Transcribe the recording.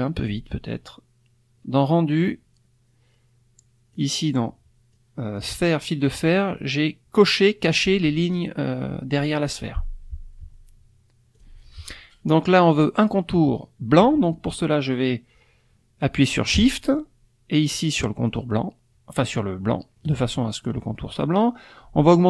un peu vite peut-être. Dans rendu, ici dans sphère, fil de fer, j'ai caché les lignes derrière la sphère. Donc là on veut un contour blanc, donc pour cela je vais appuyer sur Shift, et ici sur le contour blanc, enfin sur le blanc, de façon à ce que le contour soit blanc. On va augmenter